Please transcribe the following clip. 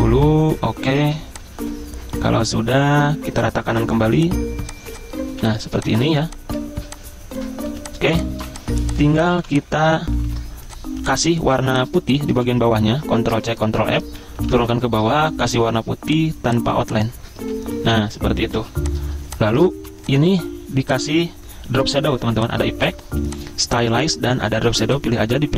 dulu. Oke. Kalau sudah, kita rata kanan kembali. Nah, seperti ini ya. Oke. Tinggal kita kasih warna putih di bagian bawahnya. Ctrl C, Ctrl F. Turunkan ke bawah, kasih warna putih tanpa outline. Nah, seperti itu. Lalu, ini dikasih drop shadow, teman-teman. Ada effect, stylize, dan ada drop shadow. Pilih aja,